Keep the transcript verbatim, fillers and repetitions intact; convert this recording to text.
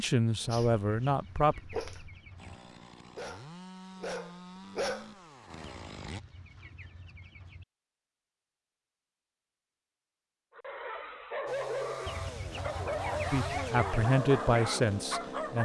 Dimensions, however, not proper. Apprehended by sense.